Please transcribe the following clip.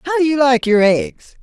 How do you like your eggs?